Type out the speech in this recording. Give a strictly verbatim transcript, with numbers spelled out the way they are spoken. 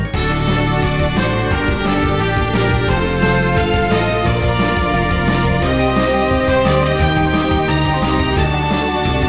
(no speech)